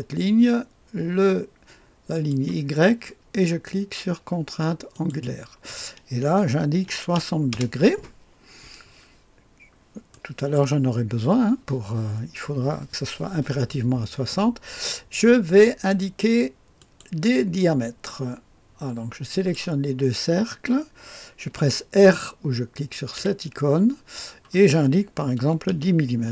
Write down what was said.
cette ligne, la ligne Y, et je clique sur contrainte angulaire. Et là, j'indique 60 degrés. Tout à l'heure, j'en aurai besoin. Il faudra que ce soit impérativement à 60. Je vais indiquer des diamètres. Donc, je sélectionne les deux cercles. Je presse R ou je clique sur cette icône. Et j'indique par exemple 10 mm.